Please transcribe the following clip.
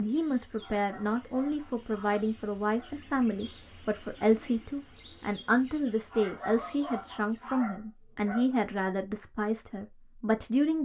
He must prepare not only for providing for a wife and family, but for Elsie too. And until this day Elsie had shrunk from him, and he had rather despised her. But during